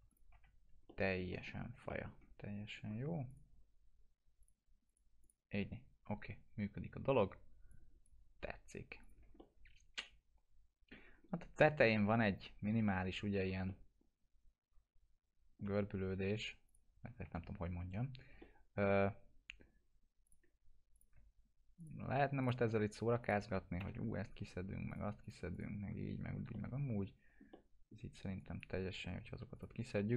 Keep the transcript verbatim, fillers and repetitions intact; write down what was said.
Teljesen faja. Teljesen jó. Így. Oké, okay. Működik a dolog. Tetszik. Hát a tetején van egy minimális, ugye ilyen görbülődés. Nem tudom, hogy mondjam. Ö, lehetne most ezzel itt szórakázgatni, hogy ú, ezt kiszedünk, meg azt kiszedünk, meg így, meg úgy, meg amúgy. Ez itt szerintem teljesen jó, hogy azokat ott kiszedjük.